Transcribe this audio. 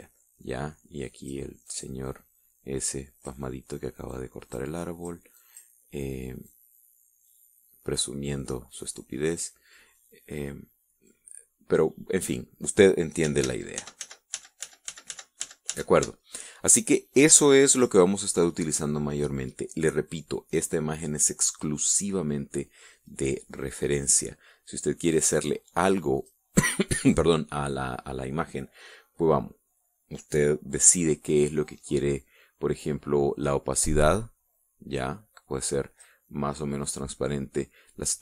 ya, y aquí el señor ese pasmadito que acaba de cortar el árbol, presumiendo su estupidez, pero en fin, usted entiende la idea. ¿De acuerdo? Así que eso es lo que vamos a estar utilizando mayormente. Le repito, esta imagen es exclusivamente de referencia. Si usted quiere hacerle algo perdón, a la imagen, pues vamos, usted decide qué es lo que quiere. Por ejemplo, la opacidad, ya, puede ser más o menos transparente.